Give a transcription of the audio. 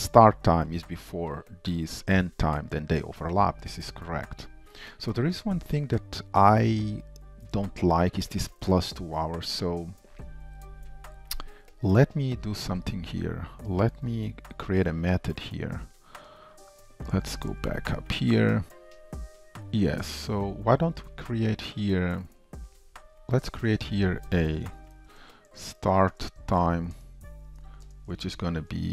start time is before this end time, then they overlap. This is correct. So there is one thing that I don't like is this +2 hours. So let me do something here. Let me create a method here. Let's go back up here. Yes, so why don't we create here, let's create here a start time, which is going to be